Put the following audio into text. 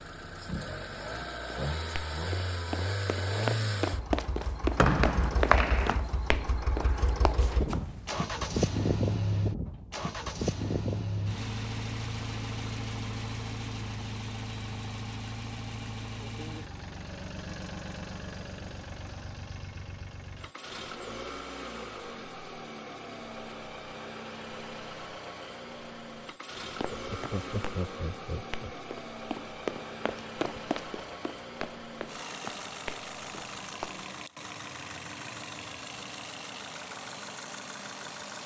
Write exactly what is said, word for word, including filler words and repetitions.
(no speech)